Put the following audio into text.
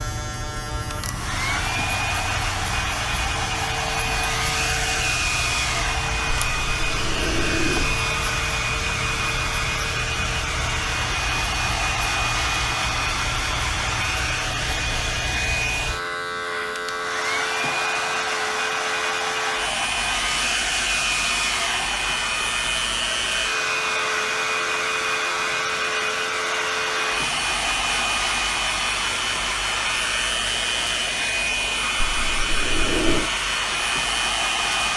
(no speech)